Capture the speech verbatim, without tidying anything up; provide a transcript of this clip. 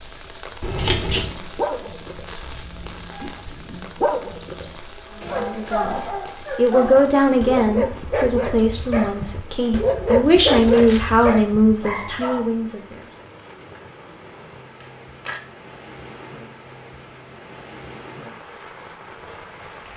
It will go down again to the place from whence it came. I wish I knew how they move those tiny wings of theirs.